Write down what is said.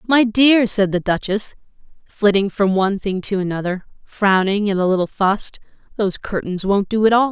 "My dear," said the Duchess, flitting from one thing to another, frowning and a little fussed, "those curtains won't do at all.